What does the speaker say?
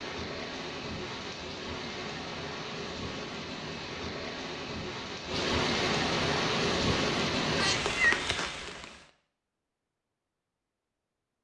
(no speech)